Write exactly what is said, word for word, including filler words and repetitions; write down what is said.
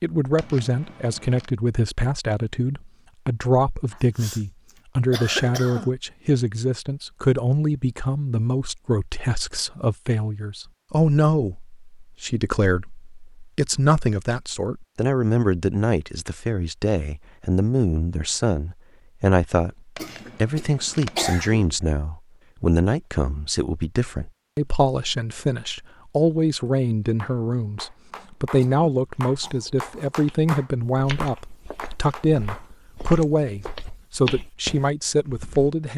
It would represent, as connected with his past attitude, a drop of dignity, under the shadow of which his existence could only become the most grotesque of failures. "Oh, no," she declared. "It's nothing of that sort." Then I remembered that night is the fairies' day, and the moon their sun, and I thought, everything sleeps and dreams now. When the night comes, it will be different. A polish and finish always reigned in her rooms, but they now looked most as if everything had been wound up, tucked in, put away, so that she might sit with folded hands